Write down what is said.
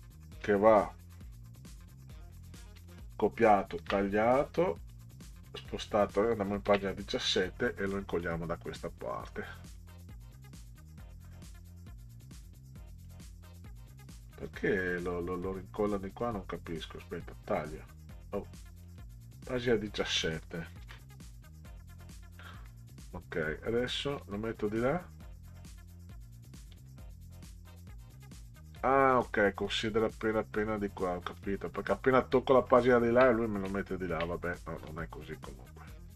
che va copiato, tagliato, spostato, andiamo in pagina 17 e lo incolliamo da questa parte. Perché lo rincollano di qua? Non capisco. Aspetta, taglio. Oh. Pagina 17. Ok, adesso lo metto di là. Ah, ok, considera appena di qua, ho capito. Perché appena tocco la pagina di là lui me lo mette di là, vabbè, no, non è così comunque.